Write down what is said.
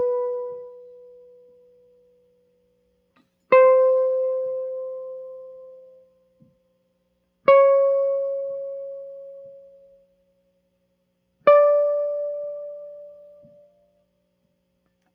(no speech)